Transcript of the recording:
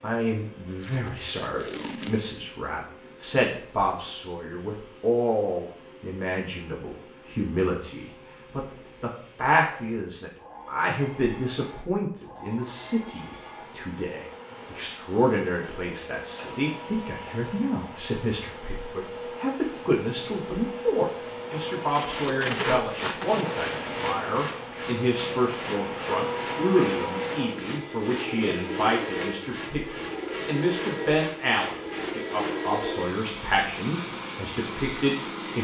I'm very sorry, Mrs. Rapp, said Bob Sawyer with all imaginable humility. But the fact is that I have been disappointed in the city today. Extraordinary place, that city. We got here now, said Mr. Pickwick. Have the goodness to open the door. Mr. Bob Sawyer embellished one side of the fire in his first floor front early in the evening, for which he had invited Mr. Pickwick and Mr. Ben Allen, of Bob Sawyer's passions as depicted in